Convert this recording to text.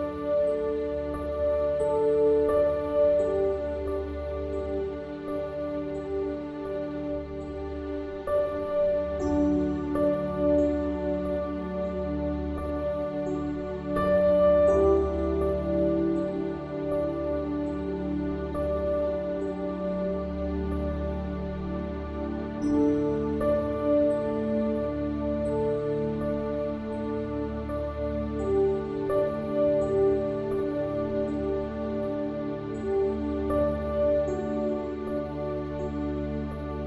(no speech)